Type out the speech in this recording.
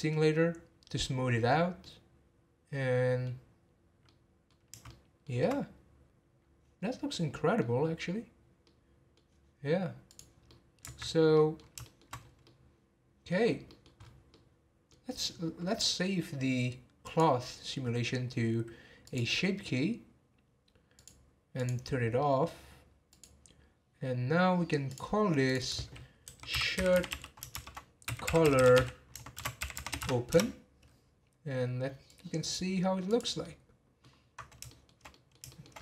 thing later to smooth it out. And yeah, that looks incredible actually. Yeah. So okay, let's save the cloth simulation to a shape key and turn it off. And now we can call this shirt color open, and you can see how it looks like.